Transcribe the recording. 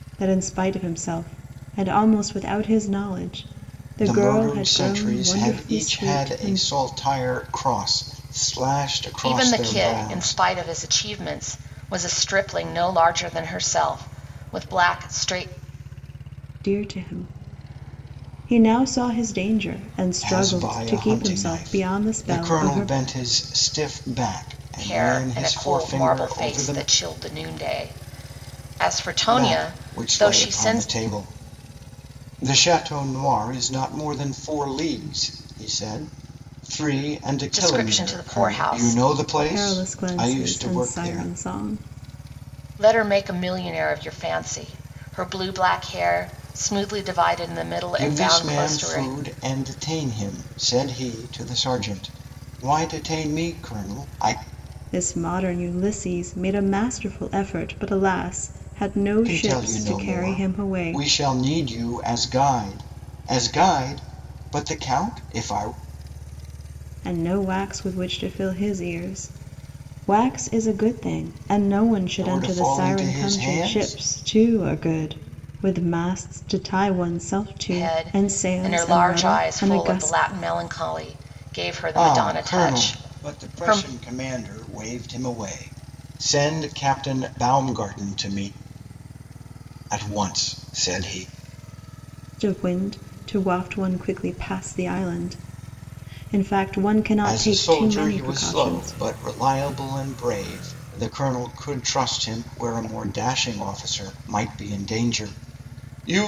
that in spite of himself, and almost without his knowledge, the girl had sentries had each had a saltire cross slashed across their brows. Even the kid, in spite of his achievements, was a stripling no larger than herself, with black, straight, dear to him. He now saw his danger and struggled to keep himself beyond the spell. The colonel bent his stiff back and ran his forefinger over the that chilled the noonday. As for Tonia, though she sensed the table, the Chateau Noir is not more than 4 leagues, he said. 3 and a description to the poorhouse. You know the place? I used to work there. Song. Let her make a millionaire of your fancy. Her blue-black hair, smoothly divided in the middle and down close to her. Give this man food and detain him, said he to the sergeant. Why detain me, Colonel? This modern Ulysses made a masterful effort, but alas, had no ships to carry him away. We shall need you as guide. As guide? But the Count, if I... And no wax with which to fill his ears. Wax is a good thing, and no one should enter the Siren Country. Ships, too, are good, with masts to tie oneself to, and sails, and her large eyes full of the Latin melancholy gave her the Madonna touch. But the Prussian commander waved him away. Send Captain Baumgarten to me. At once, said he. Of wind to waft one quickly past the island. In fact, one cannot take too many precautions. As a soldier, he was slow, but reliable and brave. The colonel could trust him where a more dashing officer might be in danger. You